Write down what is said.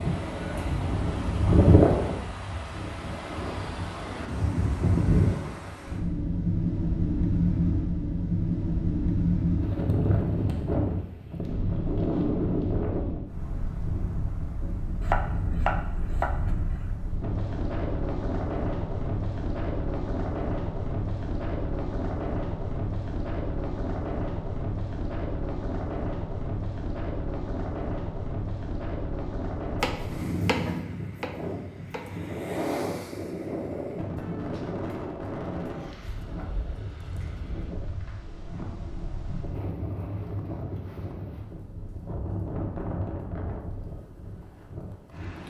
(no speech)